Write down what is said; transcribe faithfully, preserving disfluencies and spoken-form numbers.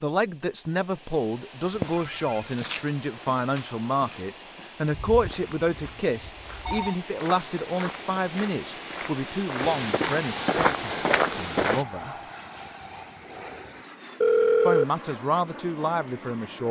The leg that's never pulled doesn't go short in a stringent financial market, and a courtship without a kiss, even if it lasted only five minutes, would be too long for any self-respecting lover. Found matters rather too lively for a mature